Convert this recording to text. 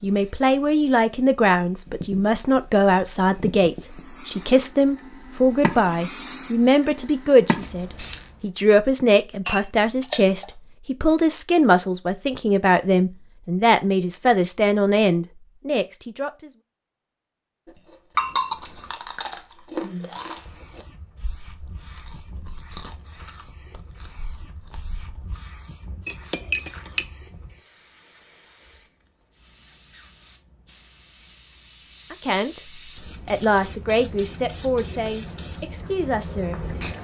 You may play where you like in the grounds, but you must not go outside the gate." She kissed them for goodbye. "Remember to be good," she said. He drew up his neck and puffed out his chest. He pulled his skin muscles by thinking about them, and that made his feathers stand on end. Next he dropped his... "I can't." At last the Grey Goose stepped forward, saying, "Excuse us, sir.